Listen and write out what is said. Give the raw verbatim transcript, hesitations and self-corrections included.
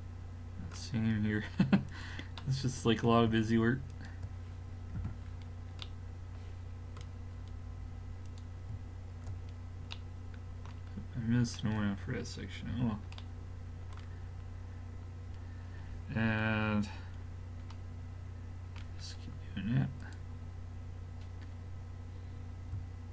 Same here. It's just like a lot of busy work. I missed no one for that section. Oh. And just keep doing that.